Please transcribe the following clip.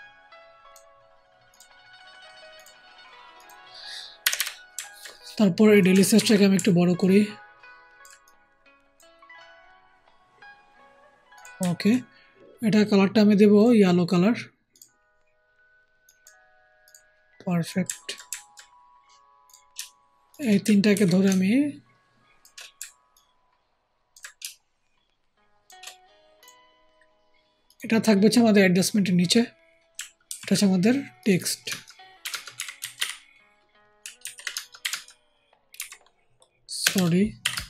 তারপর এই ডেইলি সাইজটাকে আমি একটু বড় করি। ওকে, এটা কালারটা আমি দেব ইয়েলো কালার। পারফেক্ট। এই তিনটাকে ধরে আমি এটা থাকবে হচ্ছে আমাদের অ্যাডজাস্টমেন্টের নিচে, এটা হচ্ছে আমাদের টেক্সট। সরি,